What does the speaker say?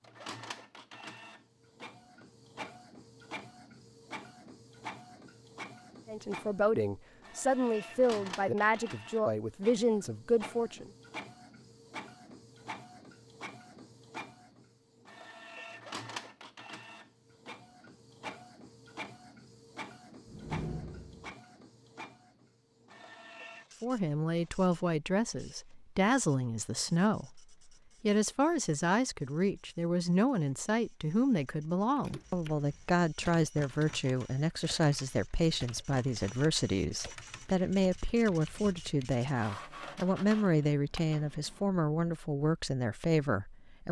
And foreboding, suddenly filled by the magic of joy with visions of good fortune. Before him lay 12 white dresses, dazzling as the snow. Yet as far as his eyes could reach, there was no one in sight to whom they could belong. Probable that God tries their virtue and exercises their patience by these adversities, that it may appear what fortitude they have, and what memory they retain of his former wonderful works in their favor,